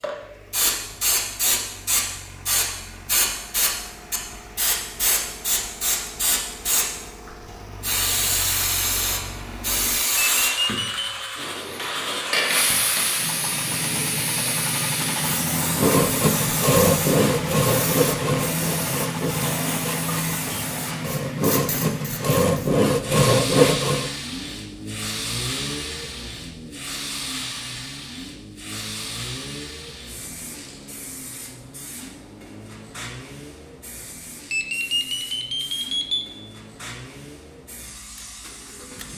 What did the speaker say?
(no speech)